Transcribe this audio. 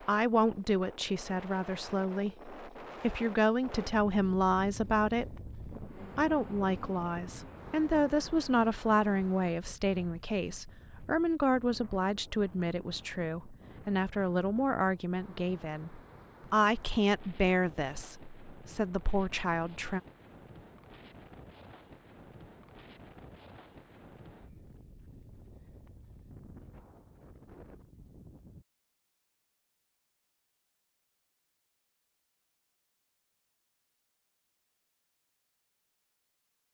"I won't do it," she said rather slowly. "If you're going to tell him lies about it " "I don't like lies." And though this was not a flattering way of stating the case, Ermengarde was obliged to admit it was true, and after a little more argument gave in. "I can't bear this," said the poor child trembling.